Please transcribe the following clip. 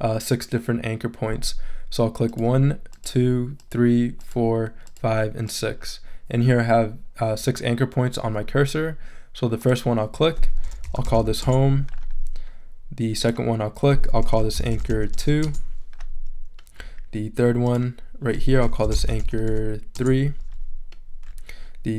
6 different anchor points. So I'll click 1, 2, 3, 4, 5, and 6. And here I have 6 anchor points on my cursor. So the first one I'll click, I'll call this home. The second one I'll click, I'll call this anchor 2. The third one right here, I'll call this anchor 3. The